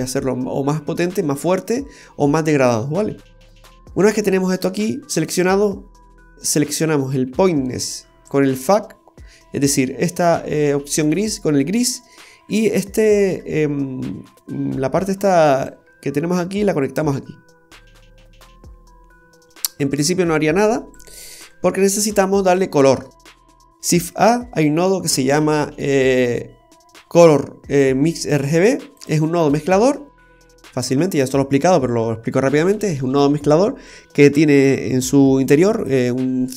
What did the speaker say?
hacerlo o más potente, más fuerte o más degradado, ¿vale? Una vez que tenemos esto aquí seleccionado, seleccionamos el pointness con el FAC, es decir, esta opción gris con el gris, y la parte esta que tenemos aquí la conectamos aquí. En principio no haría nada porque necesitamos darle color. Shift A, hay un nodo que se llama Color Mix RGB, es un nodo mezclador. Fácilmente, ya esto lo he explicado, pero lo explico rápidamente. Es un nodo mezclador que tiene en su interior un